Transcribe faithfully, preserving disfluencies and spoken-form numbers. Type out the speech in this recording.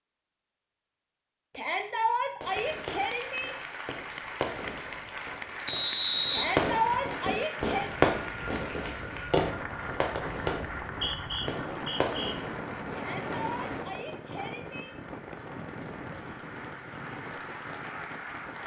ten dollars? Are you kidding me? ten dollars? Are you kidding? ten dollars? Are you kidding me?